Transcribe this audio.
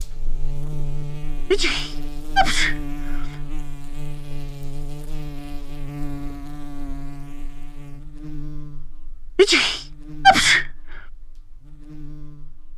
(no speech)